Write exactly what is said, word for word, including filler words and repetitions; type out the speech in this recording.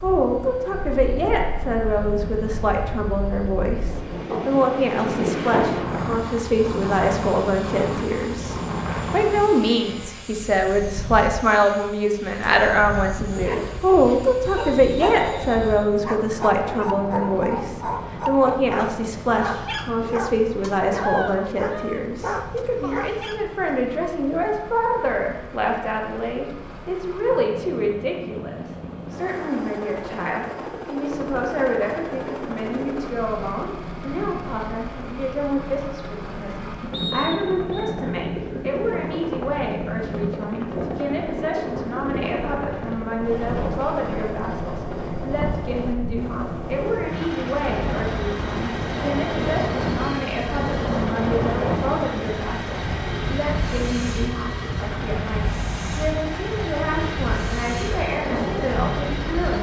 Oh, don't talk of it yet, said Rose, with a slight tremble in her voice, and looking at Elsie's flushed, conscious face with eyes full of unshed tears. "By no means," he said, with a slight smile of amusement at her own winsome mood. "Oh, don't talk of it yet," said Rose, with a slight tremble in her voice, and looking at Elsie's flushed, conscious face with eyes full of unshed tears. "You could be your intimate friend addressing you as brother," laughed Adelaide. "It's really too ridiculous." "Certainly, my dear child. Do you suppose I would ever think of permitting you to go alone?" "No, papa. We are done with business for the present. I have a request to make." "It were an easy way," Archie rejoined, "to get in possession to nominate a puppet from among the devils all of your vassals, and then to get him doomed." "It were an easy way," Archie rejoined, "to get in possession to nominate a puppet from among the devils all of your vassals, and then to get him doomed," Archie at length. "You have been seeming to last one, and I think I understand it all pretty clearly.